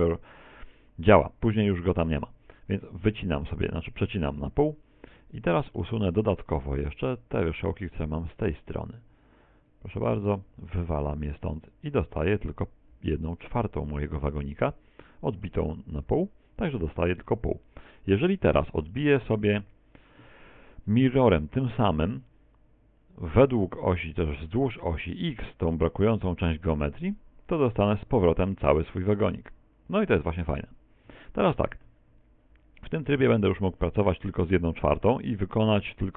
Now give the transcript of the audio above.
działa. Później już go tam nie ma. Więc wycinam sobie, znaczy przecinam na pół i teraz usunę dodatkowo jeszcze te wierzchołki, które mam z tej strony. Proszę bardzo, wywalam je stąd i dostaję tylko 1/4 mojego wagonika odbitą na pół, także dostaję tylko pół. Jeżeli teraz odbiję sobie mirrorem tym samym według osi, też wzdłuż osi X, tą brakującą część geometrii, to dostanę z powrotem cały swój wagonik. No i to jest właśnie fajne. Teraz tak, w tym trybie będę już mógł pracować tylko z 1/4 i wykonać tylko